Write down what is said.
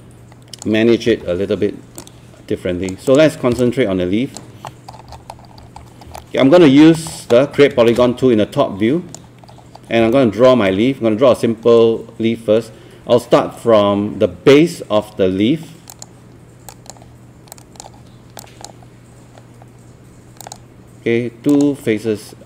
manage it a little bit differently. So let's concentrate on the leaf. Okay, I'm going to use the Create Polygon tool in the top view, and I'm going to draw my leaf. I'm going to draw a simple leaf first. I'll start from the base of the leaf. Okay, 2 faces